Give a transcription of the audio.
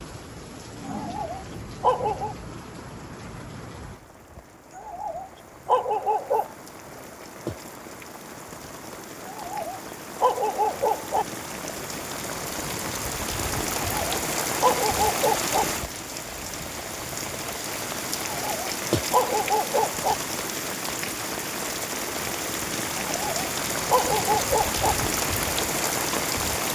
(no speech)